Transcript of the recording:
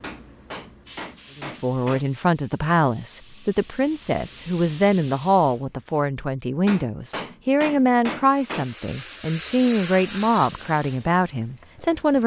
Forward in front of the palace, that the princess, who was then in the hall with the 24 windows, hearing a man cry something, and seeing a great mob crowding about him, sent one of